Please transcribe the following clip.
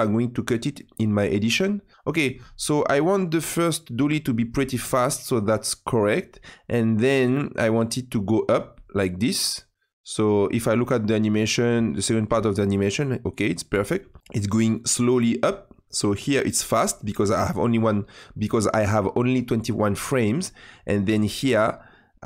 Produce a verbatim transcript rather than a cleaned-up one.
I'm going to cut it in my edition. Okay, so I want the first dolly to be pretty fast, so that's correct. And then I want it to go up like this. So if I look at the animation, the second part of the animation, okay, it's perfect. It's going slowly up. So here it's fast because I have only one, because I have only twenty-one frames. And then here